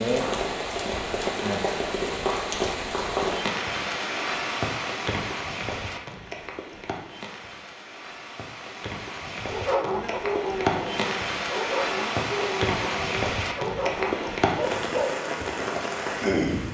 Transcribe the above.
(no speech)